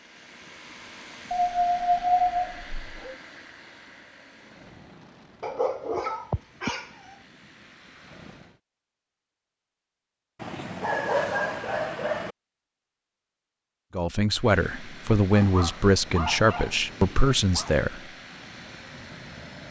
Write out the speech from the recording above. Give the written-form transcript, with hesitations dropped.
Golfing sweater, for the wind was brisk and sharpish. There were persons there.